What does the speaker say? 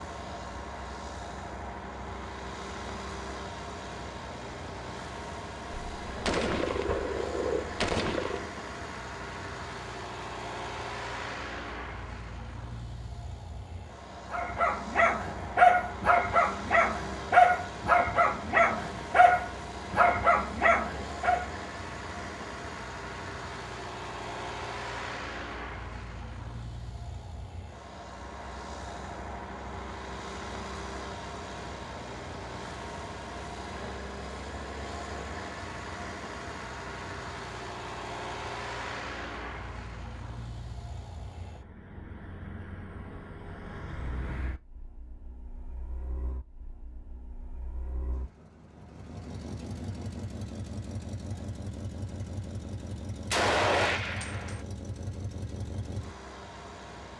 (no speech)